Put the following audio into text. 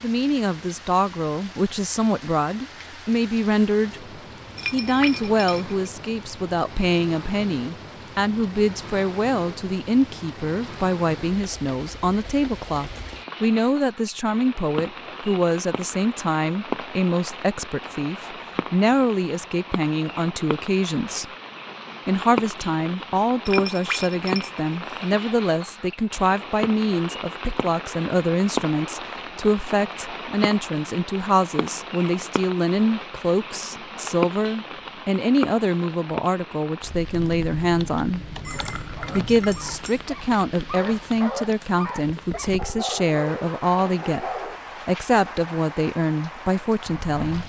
The meaning of this doggerel, which is somewhat broad, may be rendered: He dines well who escapes without paying a penny, and who bids farewell to the innkeeper by wiping his nose on the tablecloth. We know that this charming poet, who was at the same time a most expert thief, narrowly escaped hanging on 2 occasions. In harvest time all doors are shut against them; nevertheless they contrived by means of picklocks and other instruments to effect an entrance into houses, when they steal linen, cloaks, silver, and any other movable article which they can lay their hands on. They give a strict account of everything to their captain, who takes his share of all they get, except of what they earn by fortune telling.